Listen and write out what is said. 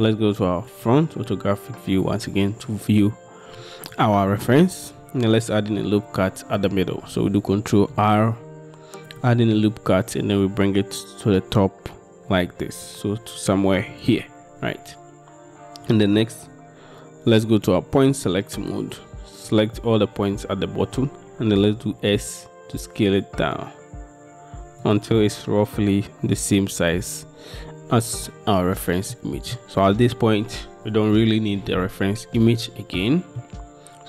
Let's go to our front orthographic view once again to view our reference. Now let's add in a loop cut at the middle. So we do Ctrl R, add in a loop cut, and then we bring it to the top like this, so to somewhere here, right? And then next, let's go to our point select mode, select all the points at the bottom, and then let's do S to scale it down until it's roughly the same size as our reference image. So at this point, we don't really need the reference image again.